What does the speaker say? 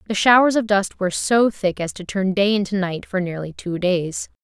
The showers of dust were so thick as to turn day into night for nearly 2 days.